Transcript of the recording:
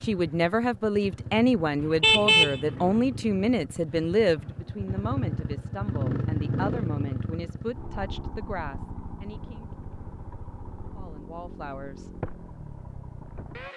She would never have believed anyone who had told her that only 2 minutes had been lived between the moment of his stumble and the other moment when his foot touched the grass and he came to fallen wallflowers.